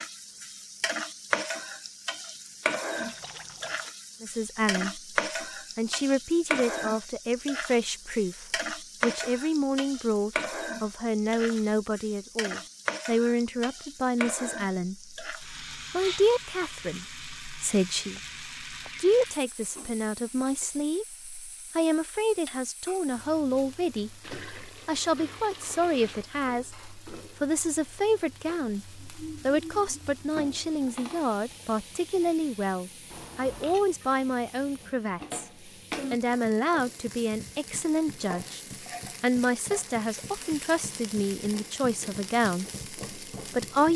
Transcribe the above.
Mrs. Allen, and she repeated it after every fresh proof, which every morning brought, of her knowing nobody at all. They were interrupted by Mrs. Allen. "My dear Catherine," said she, "do you take this pin out of my sleeve? I am afraid it has torn a hole already. I shall be quite sorry if it has, for this is a favourite gown, though it cost but 9 shillings a yard, particularly well. I always buy my own cravats, and am allowed to be an excellent judge, and my sister has often trusted me in the choice of a gown. But are